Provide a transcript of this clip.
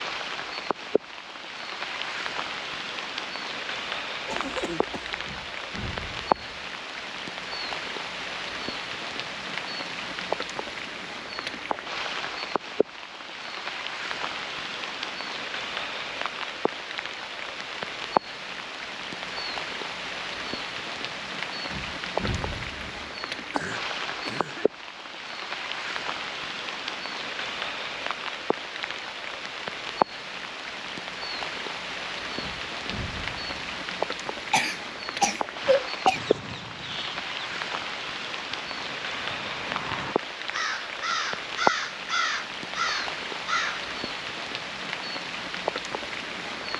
(no speech)